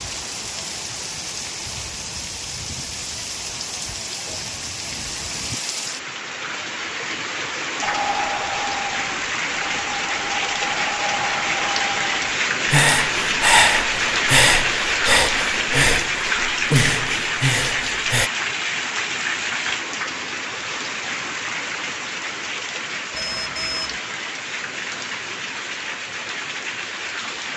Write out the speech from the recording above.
(no speech)